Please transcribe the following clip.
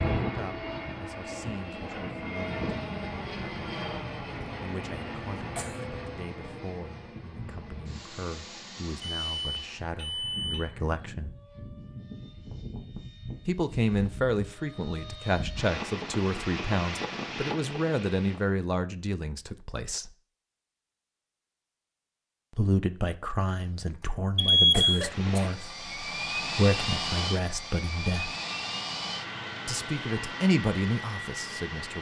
up I saw scenes which were familiar to me, in which I had contemplated the day before in the company of her who was now but a shadow and recollection. People came in fairly frequently to cash checks of £2 or £3, but it was rare that any very large dealings took place. Polluted by crimes and torn by the bitterest remorse, where can I find rest but in death? To speak of it to anybody in the office, said Mr.